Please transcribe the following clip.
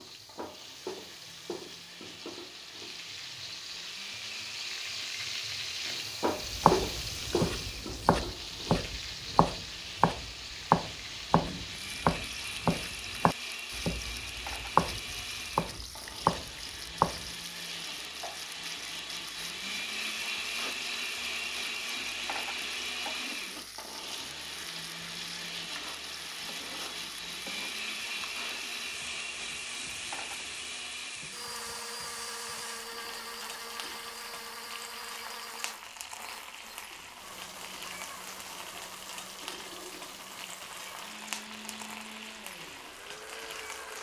(no speech)